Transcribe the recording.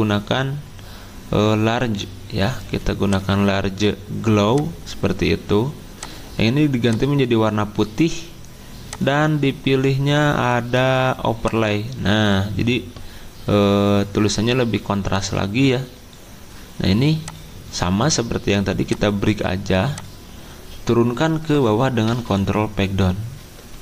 gunakan large ya, kita gunakan large glow seperti itu. Yang ini diganti menjadi warna putih dan dipilihnya ada overlay. Nah, jadi tulisannya lebih kontras lagi ya. Nah, ini sama seperti yang tadi, kita break aja, turunkan ke bawah dengan control background.